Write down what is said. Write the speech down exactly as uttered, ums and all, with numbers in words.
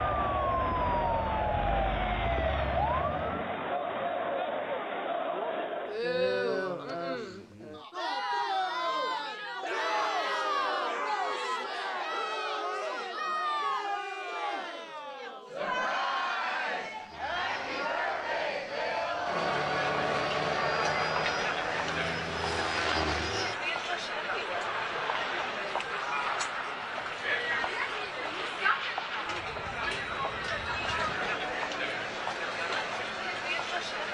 (no speech)